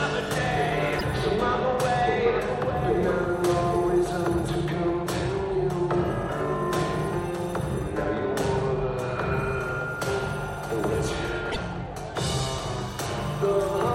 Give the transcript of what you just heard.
(no speech)